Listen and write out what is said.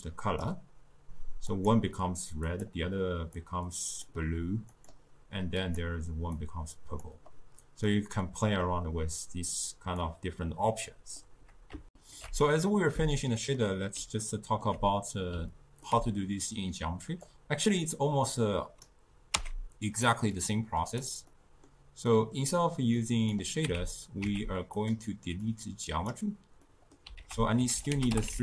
the color. So one becomes red, the other becomes blue, and then there's one becomes purple. So you can play around with these kind of different options. So as we are finishing the shader, let's just talk about how to do this in geometry. Actually, it's almost exactly the same process. So instead of using the shaders, we are going to delete the geometry. So I still need